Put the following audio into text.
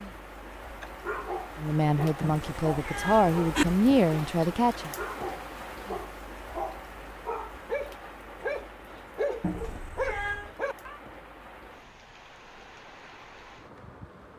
When the man heard the monkey play the guitar, he would come near and try to catch it.